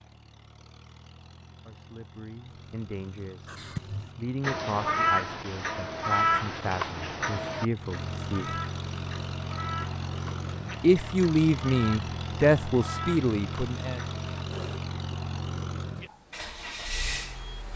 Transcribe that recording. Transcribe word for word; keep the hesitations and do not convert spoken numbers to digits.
are slippery and dangerous, leading across the ice fields by cracks and chasms it is fearful to see. If you leave me, death will speedily put an end.